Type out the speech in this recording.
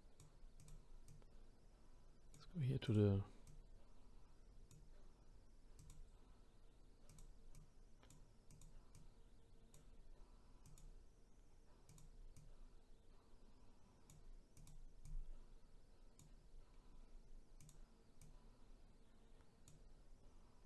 Let's go here to the